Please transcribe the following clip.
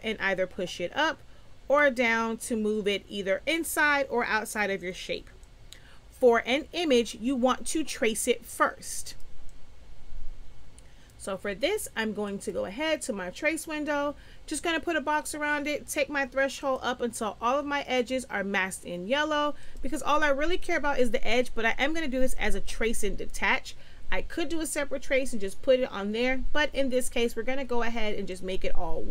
and either push it up or down to move it either inside or outside of your shape. For an image, you want to trace it first. So for this, I'm going to go ahead to my trace window, just going to put a box around it, take my threshold up until all of my edges are masked in yellow, because all I really care about is the edge, but I am going to do this as a trace and detach. I could do a separate trace and just put it on there, but in this case, we're going to go ahead and just make it all